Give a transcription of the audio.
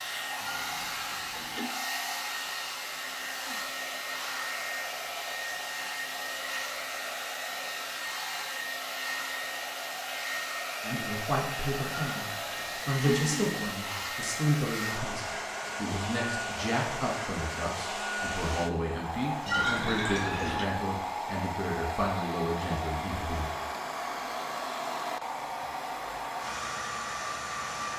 And in a white paper fan, on which a silk one, the sleeper in the house. He was next jacked up from the trucks, which were all the way empty, a temporary visit as gentle, and the girder finally lowered gently into the